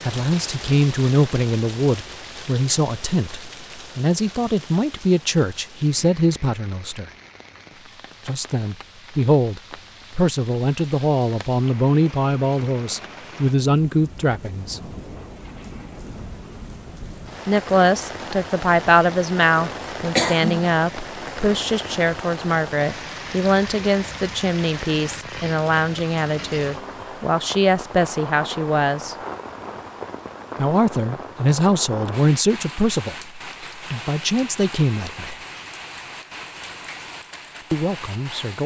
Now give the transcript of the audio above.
At last he came to an opening in the wood, where he saw a tent, and as he thought it might be a church, he said his paternoster. Just then, behold, Perceval entered the hall upon the bony piebald horse, with his uncouth trappings. Nicholas took the pipe out of his mouth, and standing up, pushed his chair towards Margaret. He leant against the chimney-piece in a lounging attitude, while she asked Bessie how she was. Now Arthur and his household were in search of Perceval, and by chance they came that way. Welcome Sir